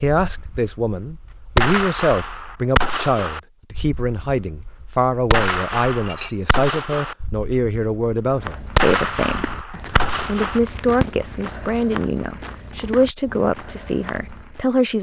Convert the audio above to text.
He asked this woman, "Will you yourself bring up the child to keep her in hiding, far away, where I will not see a sight of her, nor ear hear a word about her?" Say the same. And if Miss Dorcas, Miss Brandon, should wish to go up to see her, tell her she's